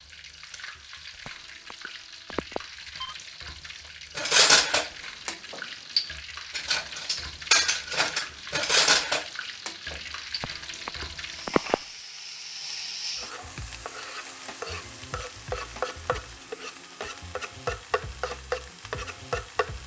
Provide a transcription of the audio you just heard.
(no speech)